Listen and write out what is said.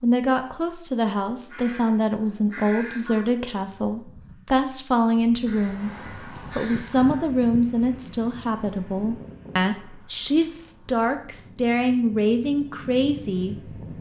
When they got close to the house, they found that it was an old deserted castle, fast falling into ruins, but with some of the rooms in it still habitable. She's stark, staring, raving crazy.